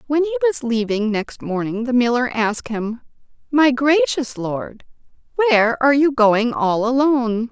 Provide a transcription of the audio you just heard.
When he was leaving next morning, the miller asked him, "My gracious lord, where are you going all alone?"